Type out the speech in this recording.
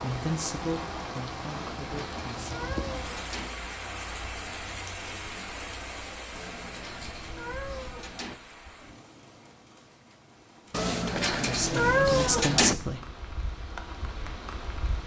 Invincible, unconquerable, invincible. Extensively.